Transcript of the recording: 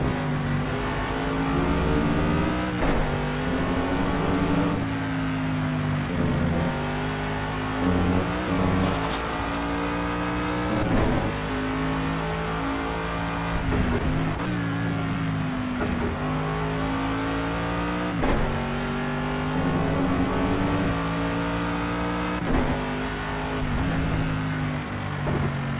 (no speech)